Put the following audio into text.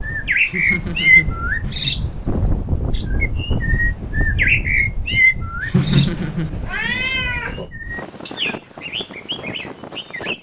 (no speech)